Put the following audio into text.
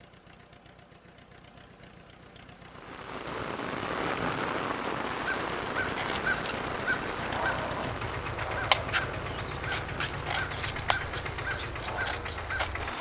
(no speech)